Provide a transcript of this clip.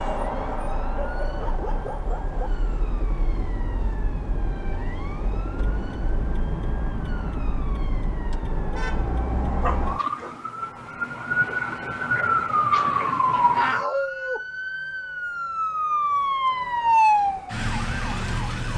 (no speech)